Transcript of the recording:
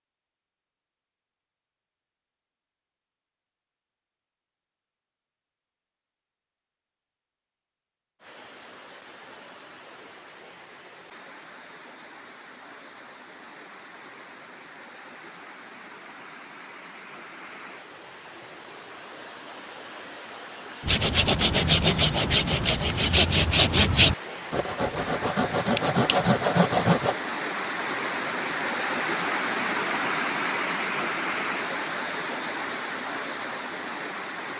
(no speech)